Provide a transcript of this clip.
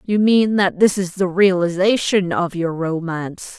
You mean that this is the realization of your romance?